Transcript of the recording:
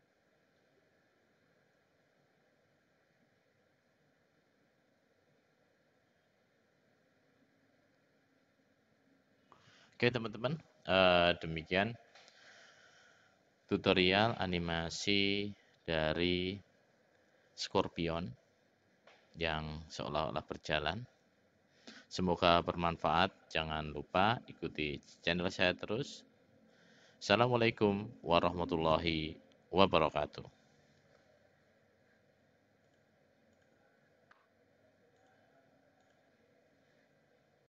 Oke teman-teman, demikian tutorial animasi dari Scorpion yang seolah-olah berjalan. Semoga bermanfaat. Jangan lupa ikuti channel saya terus. Assalamualaikum warahmatullahi wabarakatuh.